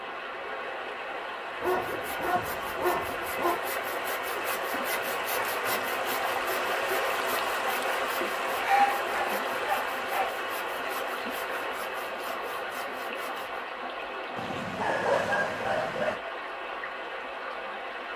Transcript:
(no speech)